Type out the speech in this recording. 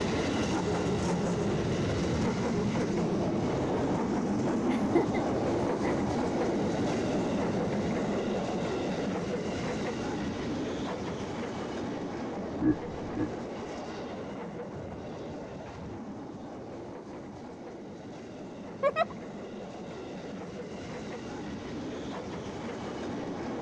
(no speech)